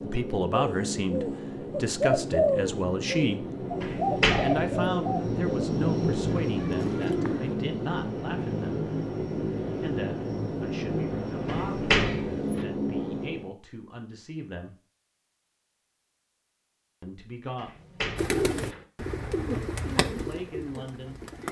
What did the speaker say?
People about her seemed disgusted as well as she, and I found there was no persuading them that I did not laugh at them, and that I should be able to undeceive them and to be gone. Plague in London.